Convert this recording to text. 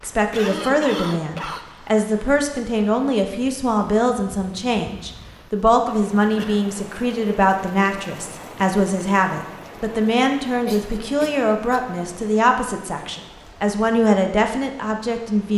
expected a further demand, as the purse contained only a few small bills and some change, the bulk of his money being secreted about the mattress, as was his habit. But the man turned with peculiar abruptness to the opposite section, as one who had a definite object in view.